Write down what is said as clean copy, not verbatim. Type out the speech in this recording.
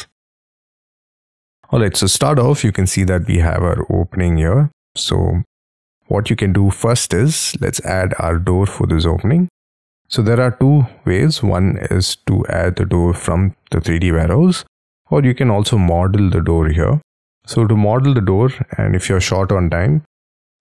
Alright, so start off, you can see that we have our opening here. So what you can do first is, let's add our door for this opening. So there are two ways. One is to add the door from the 3D warehouse, or you can also model the door here. So to model the door, and if you're short on time,